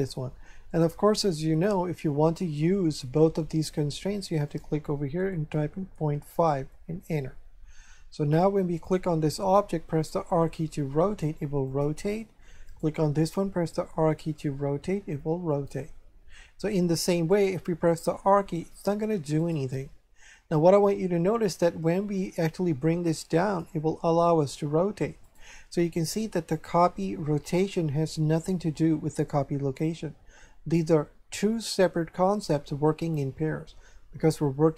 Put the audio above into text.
this one. And of course, as you know, if you want to use both of these constraints, you have to click over here and type in 0.5 and enter. So now when we click on this object, press the R key to rotate, it will rotate. Click on this one, press the R key to rotate, it will rotate. So in the same way, if we press the R key, it's not going to do anything. Now what I want you to notice that when we actually bring this down, it will allow us to rotate. So you can see that the copy rotation has nothing to do with the copy location. These are two separate concepts working in pairs because we're working